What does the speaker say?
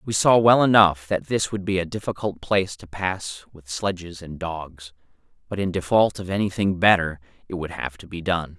We saw well enough that this would be a difficult place to pass with sledges and dogs, but in default of anything better, it would have to be done.